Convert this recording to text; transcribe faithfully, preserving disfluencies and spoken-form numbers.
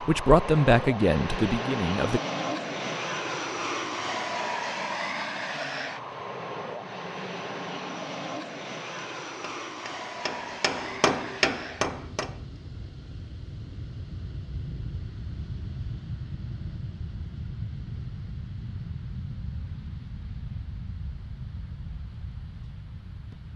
which brought them back again to the beginning of the